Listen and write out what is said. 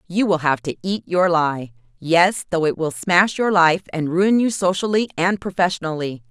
You will have to eat your lie. Yes, though it will smash your life and ruin you socially and professionally.